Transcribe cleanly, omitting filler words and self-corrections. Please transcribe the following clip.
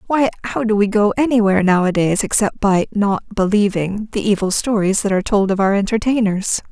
Why, how do we go anywhere nowadays except by not believing the evil stories that are told of our entertainers?